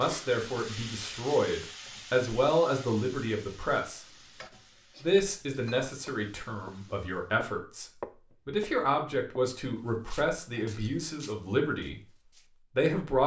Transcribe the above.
must therefore be destroyed, as well as the liberty of the press. This is the necessary term of your efforts. But if your object was to repress the abuses of liberty, they have brought